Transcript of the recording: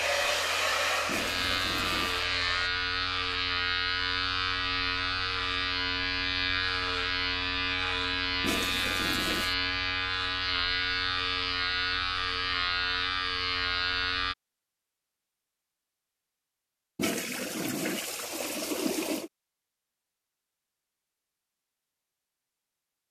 (no speech)